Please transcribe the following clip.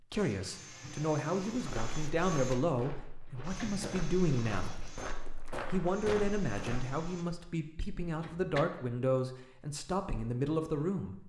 curious to know how he was walking down there below and what he must be doing now. He wondered and imagined how he must be peeping out of the dark windows and stopping in the middle of the room,